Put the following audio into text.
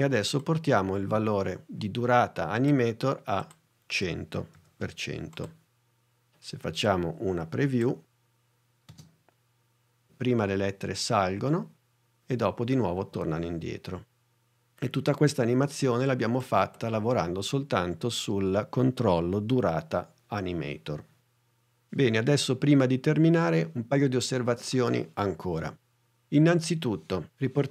E adesso portiamo il valore di durata Animator a 100%. Se facciamo una preview, prima le lettere salgono e dopo di nuovo tornano indietro. E tutta questa animazione l'abbiamo fatta lavorando soltanto sul controllo durata Animator. Bene, adesso prima di terminare un paio di osservazioni ancora. Innanzitutto, riportiamo